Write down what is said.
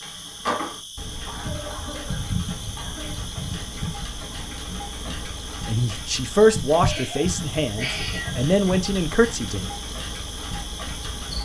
And she first washed her face and hands, and then went in and curtsied to him.